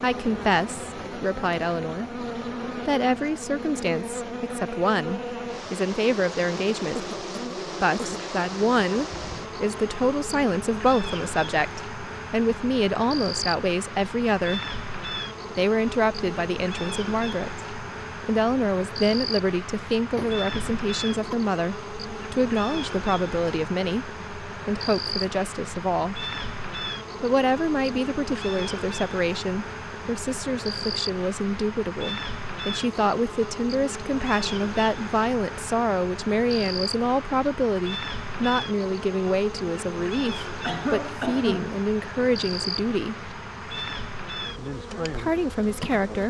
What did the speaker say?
"I confess," replied Eleanor, "that every circumstance, except one, is in favor of their engagement, but that one is the total silence of both on the subject, and with me it almost outweighs every other." They were interrupted by the entrance of Margaret, and Eleanor was then at liberty to think over the representations of her mother, to acknowledge the probability of many, and hope for the justice of all. But whatever might be the particulars of their separation, her sister's affliction was indubitable, and she thought with the tenderest compassion of that violent sorrow which Marianne was in all probability not merely giving way to as a relief, but feeding and encouraging as a duty. Parting from his character,